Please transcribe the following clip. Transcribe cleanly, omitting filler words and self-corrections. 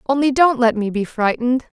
Only don't let me be frightened.